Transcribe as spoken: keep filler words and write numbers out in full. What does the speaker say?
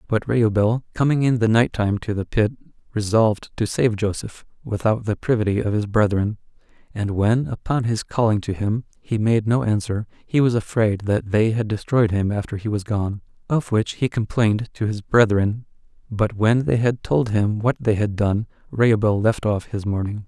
But Reuel, coming in the night time to the pit, resolved to save Joseph, without the privity of his brethren. And when, upon his calling to him, he made no answer, he was afraid that they had destroyed him after he was gone, of which he complained to his brethren. But when they had told him what they had done, Reuel left off his mourning.